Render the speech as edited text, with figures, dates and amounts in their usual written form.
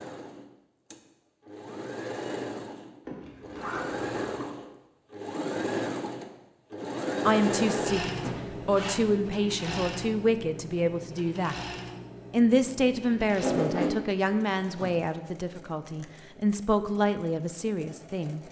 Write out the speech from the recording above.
I am too stupid, or too impatient, or too wicked to be able to do that. In this state of embarrassment, I took a young man's way out of the difficulty, and spoke lightly of a serious thing.